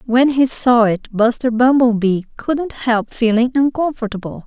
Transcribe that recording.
When he saw it, Buster Bumblebee couldn't help feeling uncomfortable.